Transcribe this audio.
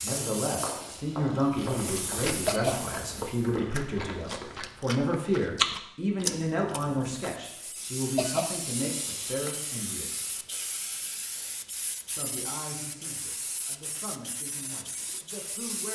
Nevertheless, thinking of Don Quixote was greatly gratified if he would have pictured to us. For never fear, even in an outline or sketch, he will be something to make the fairest envious. From the eyes he sees it, and the sun that gives him light, the food where